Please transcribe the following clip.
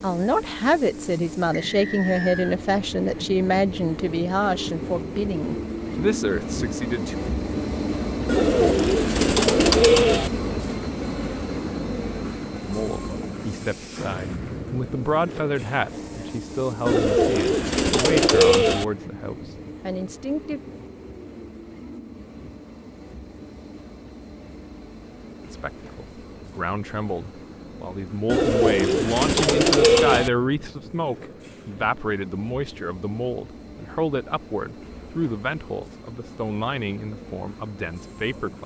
"I'll not have it," said his mother, shaking her head in a fashion that she imagined to be harsh and forbidding. This Earth succeeded to... Mole. He stepped aside, and with the broad-feathered hat, which he still held in his hand, waved her on towards the house. An instinctive... spectacle. The ground trembled, while these molten waves, launching into the sky their wreaths of smoke, evaporated the moisture of the mold and hurled it upward through the vent holes of the stone lining in the form of dense vapor clouds.